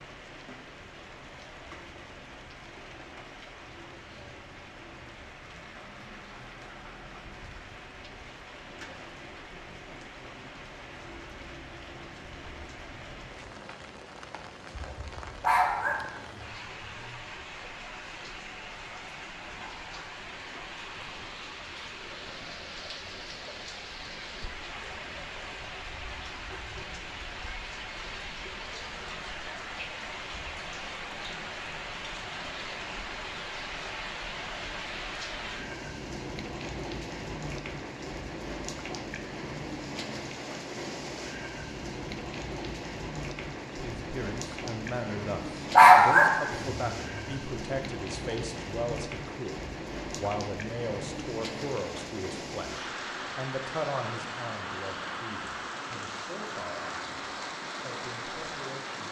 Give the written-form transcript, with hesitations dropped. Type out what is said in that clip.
And manner thus. Those up for battle, he protected his face as well as he could, while the nails tore furrows through his flesh, and the cut on his arm bled freely, and so far as in preparation